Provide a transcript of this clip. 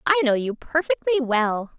I know you perfectly well.